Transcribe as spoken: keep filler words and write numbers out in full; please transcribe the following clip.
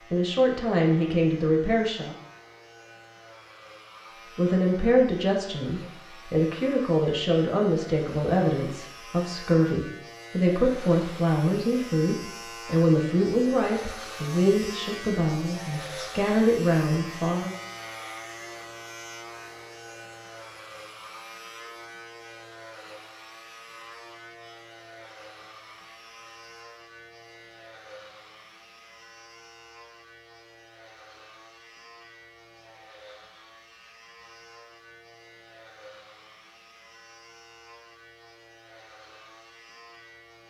In a short time he came to the repair shop. With an impaired digestion and a cuticle that showed unmistakable evidence of scurvy, they put forth flowers and fruit, and when the fruit was ripe, the wind shook the bough and scattered it round far.